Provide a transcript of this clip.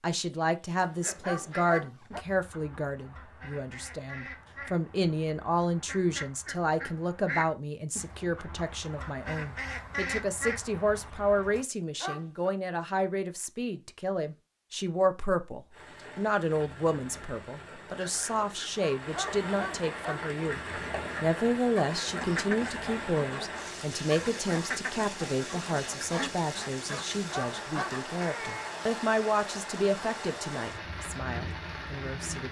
I should like to have this place guarded, carefully guarded, you understand, from any and all intrusions till I can look about me and secure protection of my own. It took a 60-horsepower racing machine going at a high rate of speed to kill him. She wore purple, not an old woman's purple, but a soft shade which did not take from her youth. Nevertheless, she continued to keep orders and to make attempts to captivate the hearts of such bachelors as she judged weak in character. If my watch is to be effective tonight, I smiled, and rose seated